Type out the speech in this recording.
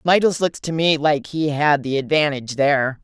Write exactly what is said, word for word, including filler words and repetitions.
Michaels looks to me like he had the advantage there.